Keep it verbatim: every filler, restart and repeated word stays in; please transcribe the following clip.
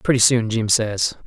Pretty soon, Jim says,